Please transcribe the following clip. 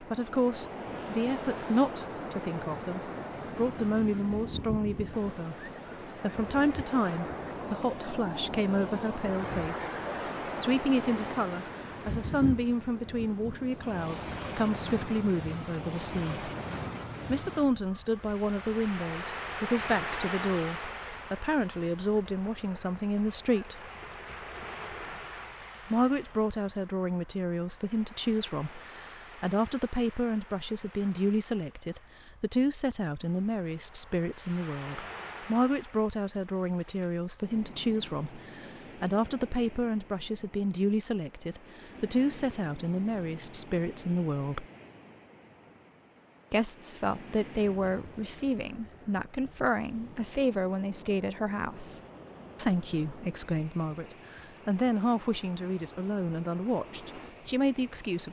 But of course the effort not to think of them brought them only the more strongly before her, and from time to time a hot flush came over her pale face, sweeping it into colour as a sunbeam from between watery clouds comes swiftly moving over the sea. Mr. Thornton stood by one of the windows, with his back to the door, apparently absorbed in watching something in the street. Margaret brought out her drawing materials for him to choose from, and after the paper and brushes had been duly selected, the two set out in the merriest spirits in the world. Margaret brought out her drawing materials for him to choose from, and after the paper and brushes had been duly selected, the two set out in the merriest spirits in the world. Guests felt that they were receiving, not conferring, a favour when they stayed at her house. "Thank you," exclaimed Margaret, and then, half wishing to read it alone and unwatched, she made the excuse of